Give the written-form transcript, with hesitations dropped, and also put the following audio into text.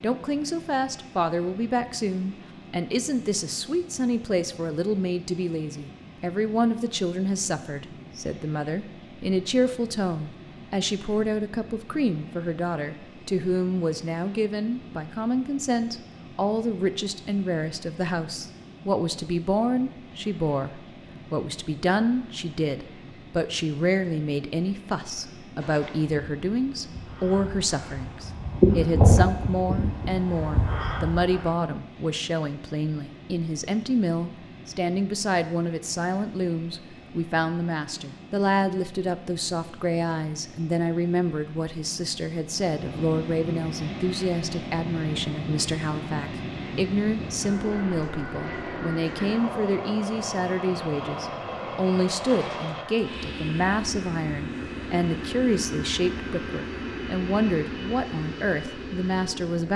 Don't cling so fast, father will be back soon. And isn't this a sweet sunny place for a little maid to be lazy? Every one of the children has suffered, said the mother, in a cheerful tone, as she poured out a cup of cream for her daughter, to whom was now given, by common consent, all the richest and rarest of the house. What was to be borne, she bore. What was to be done, she did. But she rarely made any fuss about either her doings or her sufferings. It had sunk more and more. The muddy bottom was showing plainly. In his empty mill, standing beside one of its silent looms, we found the master. The lad lifted up those soft grey eyes, and then I remembered what his sister had said of Lord Ravenel's enthusiastic admiration of Mr. Halifax. Ignorant, simple mill people, when they came for their easy Saturday's wages, only stood and gaped at the mass of iron and the curiously shaped brickwork, and wondered what on earth the master was about.